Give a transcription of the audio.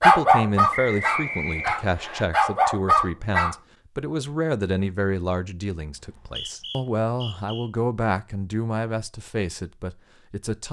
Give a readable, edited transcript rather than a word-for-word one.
People came in fairly frequently to cash checks of £2 or £3, but it was rare that any very large dealings took place. Oh well, I will go back and do my best to face it, but it's a tough